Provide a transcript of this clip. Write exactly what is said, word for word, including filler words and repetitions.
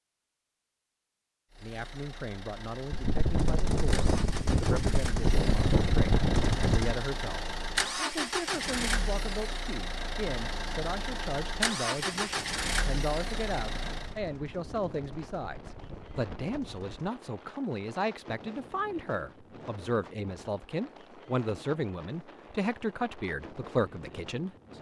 The afternoon train brought not only Detective Michael Thorne, but the representative of Monmouth Train, Henrietta herself. This is different from Missus Walkerville's key. In, said I shall charge ten dollars admission, ten dollars to get out, and we shall sell things besides. The damsel is not so comely as I expected to find her, observed Amos Lovkin, one of the serving women, to Hector Cutbeard, the clerk of the kitchen.